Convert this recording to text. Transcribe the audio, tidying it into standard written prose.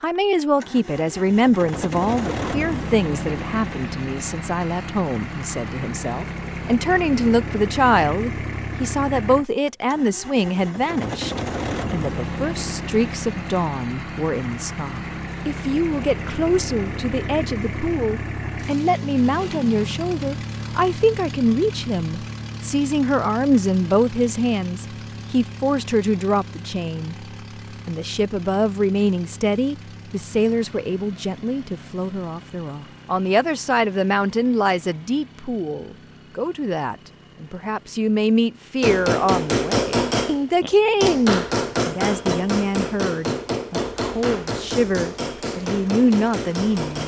I may as well keep it as a remembrance of all the queer things that have happened to me since I left home, he said to himself. And turning to look for the child, he saw that both it and the swing had vanished, and that the first streaks of dawn were in the sky. If you will get closer to the edge of the pool and let me mount on your shoulder, I think I can reach him. Seizing her arms in both his hands, he forced her to drop the chain. And the ship above remaining steady, the sailors were able gently to float her off the rock. On the other side of the mountain lies a deep pool. Go to that, and perhaps you may meet fear on the way. The king! And as the young man heard, a cold shiver, but he knew not the meaning,